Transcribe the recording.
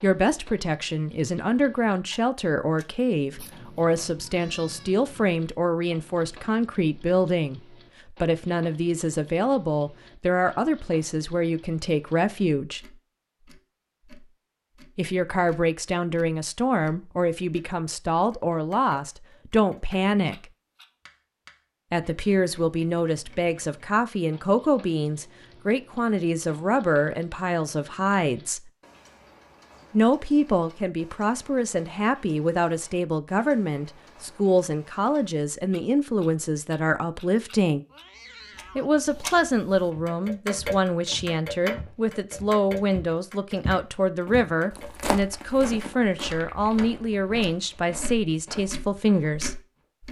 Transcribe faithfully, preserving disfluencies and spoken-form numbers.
Your best protection is an underground shelter or cave, or a substantial steel-framed or reinforced concrete building. But if none of these is available, there are other places where you can take refuge. If your car breaks down during a storm, or if you become stalled or lost, don't panic. At the piers will be noticed bags of coffee and cocoa beans, great quantities of rubber, and piles of hides. No people can be prosperous and happy without a stable government, schools and colleges, and the influences that are uplifting. It was a pleasant little room, this one which she entered, with its low windows looking out toward the river, and its cozy furniture all neatly arranged by Sadie's tasteful fingers.